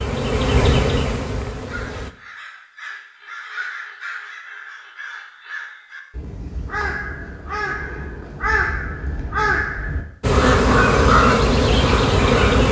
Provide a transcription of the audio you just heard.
(no speech)